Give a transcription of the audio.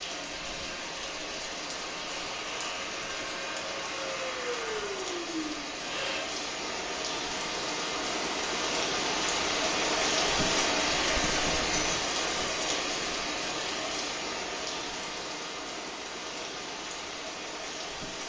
(no speech)